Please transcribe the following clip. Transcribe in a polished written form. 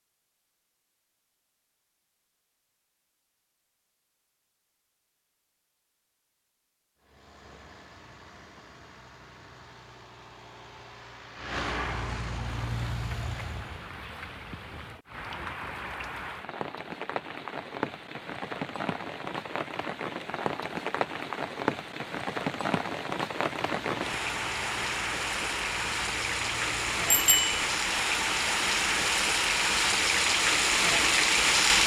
(no speech)